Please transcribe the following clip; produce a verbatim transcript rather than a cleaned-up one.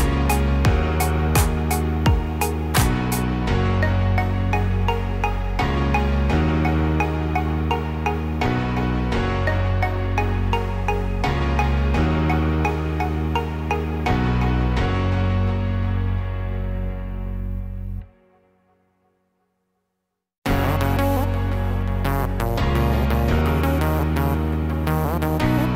(no speech)